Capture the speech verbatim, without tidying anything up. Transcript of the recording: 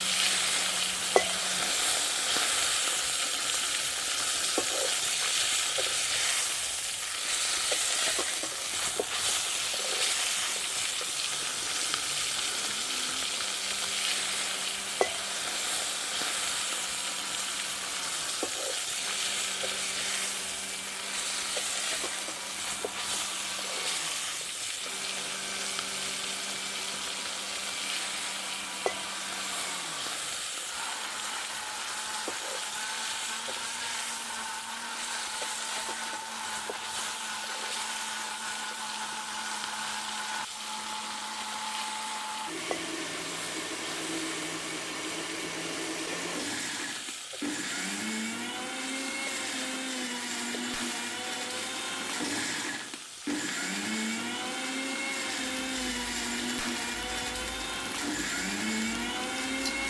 (no speech)